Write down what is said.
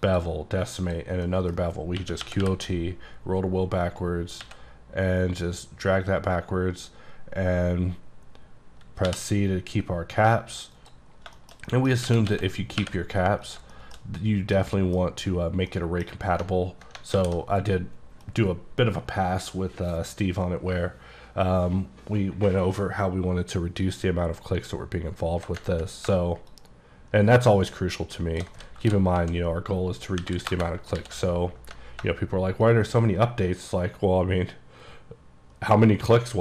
bevel, decimate, and another bevel. We could just QOT, roll the wheel backwards, and just drag that backwards, and press C to keep our caps. And we assume that if you keep your caps, you definitely want to make it array compatible. So I did do a bit of a pass with Steve on it, where we went over how we wanted to reduce the amount of clicks that were being involved with this. So, and that's always crucial to me. Keep in mind, you know, our goal is to reduce the amount of clicks. So, you know, people are like, why are there so many updates? Like, well, I mean, how many clicks